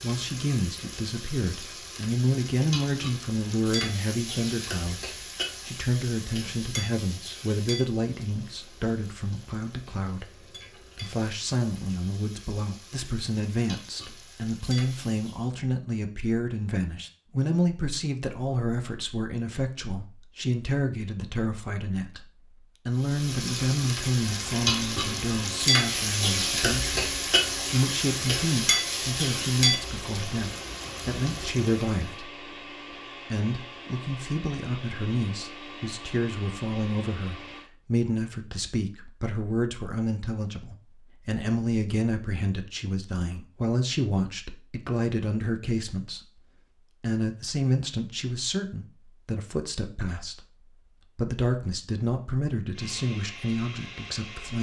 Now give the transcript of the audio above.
While she gazed, it disappeared, and the moon again emerging from the lurid and heavy thundercloud, she turned her attention to the heavens, where the vivid lightnings darted from cloud to cloud, and flashed silently on the woods below. This person advanced, and the playing flame alternately appeared and vanished. When Emily perceived that all her efforts were ineffectual, she interrogated the terrified Annette, and learned that Madame Montoni had fallen into a doze soon after her mother's departure, in which she had continued until a few minutes before death. At length she revived, and, looking feebly up at her niece, whose tears were falling over her, made an effort to speak, but her words were unintelligible, and Emily again apprehended she was dying. While as she watched, it glided under her casements, and at the same instant she was certain that a footstep passed, but the darkness did not permit her to distinguish any object except the flame.